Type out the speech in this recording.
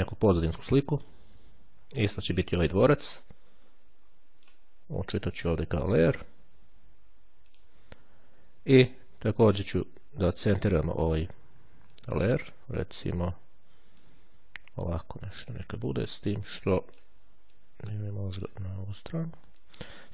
neku pozadinsku sliku. Isto će biti ovaj dvorac. Očitat ću ovdje kao layer. I također ću da centriramo ovaj layer. Recimo ovako nešto neka bude, s tim što možda na ovu stranu.